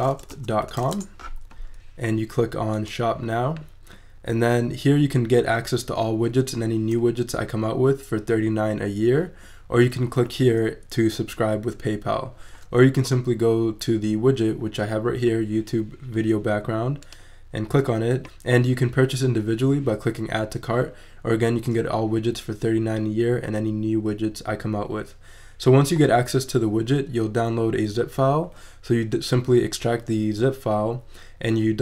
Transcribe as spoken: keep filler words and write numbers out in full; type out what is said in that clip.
shop dot com and you click on shop now. And then here you can get access to all widgets and any new widgets I come out with for thirty-nine dollars a year, or you can click here to subscribe with PayPal, or you can simply go to the widget, which I have right here, YouTube video background, and click on it, and you can purchase individually by clicking add to cart, or again you can get all widgets for thirty-nine dollars a year and any new widgets I come out with. So once you get access to the widget, you'll download a zip file. So you simply extract the zip file and you